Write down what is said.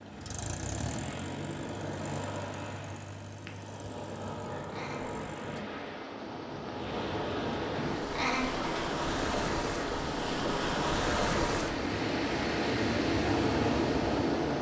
(no speech)